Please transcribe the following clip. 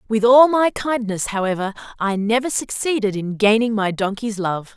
With all my kindness, however, I never succeeded in gaining my donkey's love.